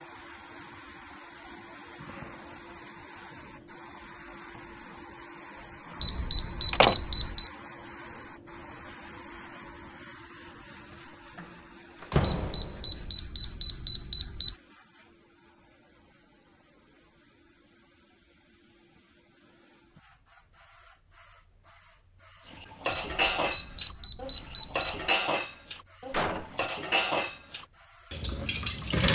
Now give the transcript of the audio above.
(no speech)